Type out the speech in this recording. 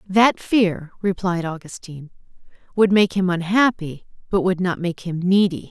That fear, replied Augustine, would make him unhappy, but would not make him needy.